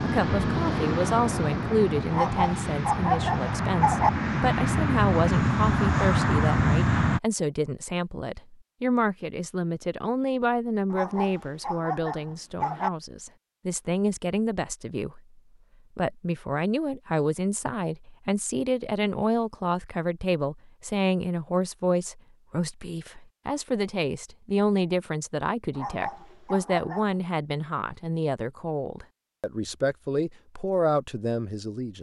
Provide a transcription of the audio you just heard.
A cup of coffee was also included in the 10 cents initial expense, but I somehow wasn't coffee thirsty that night, and so didn't sample it. Your market is limited only by the number of neighbors who are building stone houses. This thing is getting the best of you. But before I knew it, I was inside and seated at an oilcloth-covered table, saying in a hoarse voice, "Roast beef." As for the taste, the only difference that I could detect was that one had been hot and the other cold. Respectfully pour out to them his allegiance.